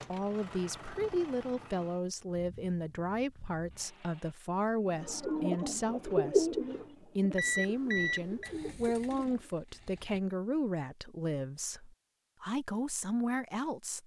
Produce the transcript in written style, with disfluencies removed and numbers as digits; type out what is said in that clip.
All of these pretty little fellows live in the dry parts of the far west and southwest, in the same region where Longfoot the kangaroo rat lives. I go somewhere else,